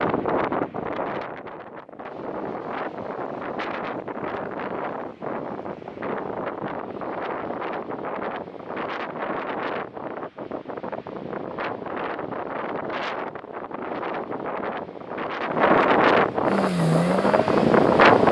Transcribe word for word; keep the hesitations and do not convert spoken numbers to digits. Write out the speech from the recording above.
(no speech)